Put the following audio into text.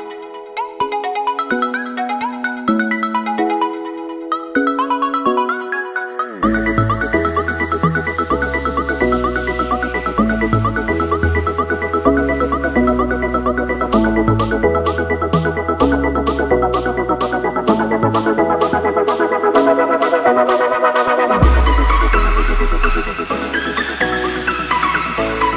(no speech)